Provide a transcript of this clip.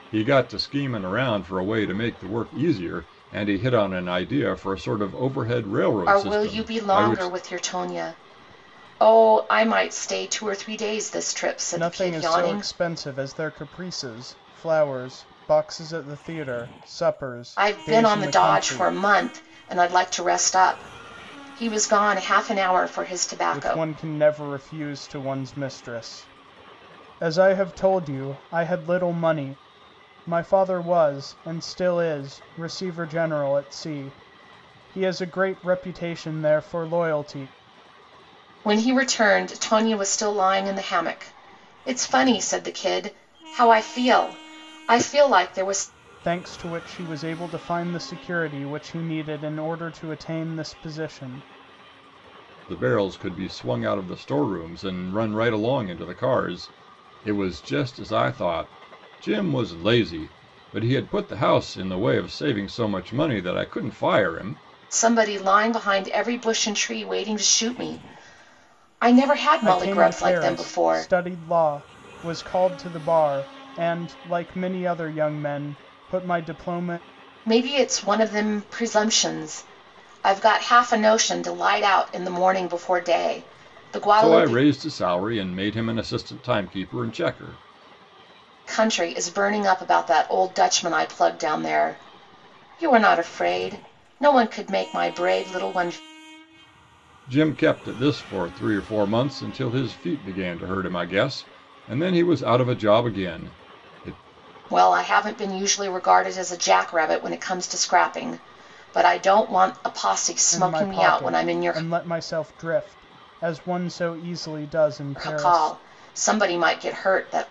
He got to scheming around for a way to make the work easier, and he hit on an idea for a sort of overhead railroad system. Or will you be longer with your Tonya? Oh, I might stay 2 or 3 days this trip, said the kid, yawning. Nothing is so expensive as their caprices, flowers, boxes at the theater, suppers. I've been on the Dodge for a month, and I'd like to rest up. He was gone half an hour for his tobacco. If one can never refuse to one's mistress. As I have told you, I had little money. My father was, and still is, Receiver General at sea. He has a great reputation there for loyalty. When he returned, Tonya was still lying in the hammock. It's funny, said the kid, how I feel. I feel like there was... Thanks to which he was able to find the security which he needed in order to attain this position. The barrels could be swung out of the storerooms and run right along into the cars. It was just as I thought. Jim was lazy, but he had put the house in the way of saving so much money that I couldn't fire him. Somebody lying behind every bush and tree waiting to shoot me. I never had molly grubs like them before. Studied law, was called to the bar, and, like many other young men, put my diploma... Maybe it's one of them presumptions. I've got half a notion to light out in the morning before day. So I raised his salary and made him an assistant timekeeper and checker. Country is burning up about that old Dutchman I plugged down there. You are not afraid. No one could make my brave little one... Jim kept at this for 3 or 4 months until his feet began to hurt him, I guess, and then he was out of a job again. Well, I haven't been usually regarded as a jackrabbit when it comes to scrapping, but I don't want a posse smoking me out when I'm in your... And let myself drift, as one so easily does in Paris. Somebody might get hurt that